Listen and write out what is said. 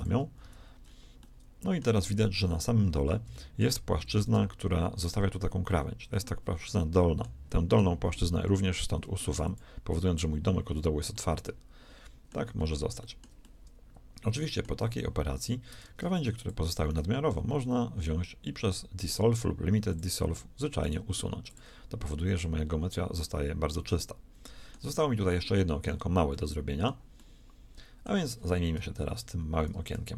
Tam ją. No i teraz widać, że na samym dole jest płaszczyzna, która zostawia tu taką krawędź. To jest tak płaszczyzna dolna. Tę dolną płaszczyznę również stąd usuwam, powodując, że mój domek od dołu jest otwarty. Tak może zostać. Oczywiście po takiej operacji krawędzie, które pozostały nadmiarowo, można wziąć i przez dissolve lub limited dissolve zwyczajnie usunąć. To powoduje, że moja geometria zostaje bardzo czysta. Zostało mi tutaj jeszcze jedno okienko małe do zrobienia, a więc zajmijmy się teraz tym małym okienkiem.